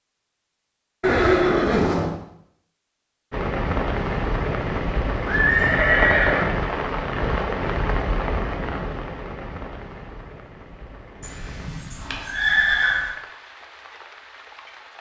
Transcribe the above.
(no speech)